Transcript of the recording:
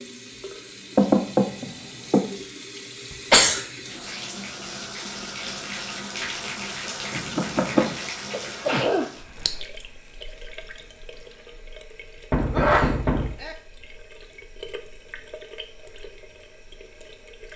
(no speech)